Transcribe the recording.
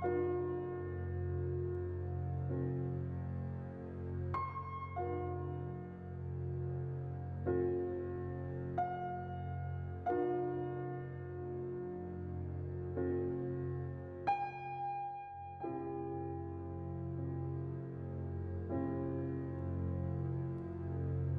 (no speech)